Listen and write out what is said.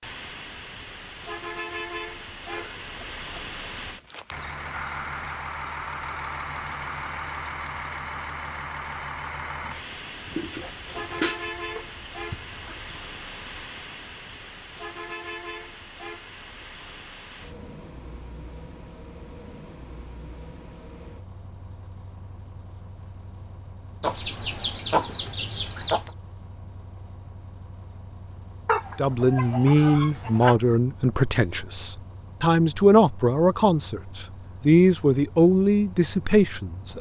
Dublin mean, modern, and pretentious. Times to an opera or a concert. These were the only dissipations